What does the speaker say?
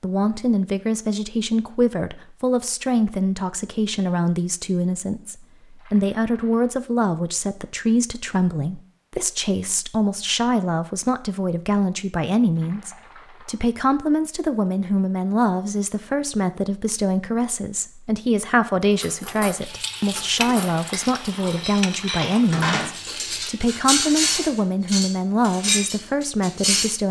The wanton and vigorous vegetation quivered, full of strength and intoxication around these two innocents, and they uttered words of love which set the trees to trembling. This chaste, almost shy love was not devoid of gallantry by any means. To pay compliments to the woman whom a man loves is the first method of bestowing caresses, and he is half audacious who tries it. Almost shy love was not devoid of gallantry by any means. To pay compliments to the woman whom a man loves is the first method of bestowing